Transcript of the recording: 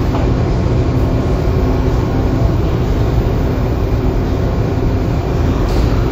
(no speech)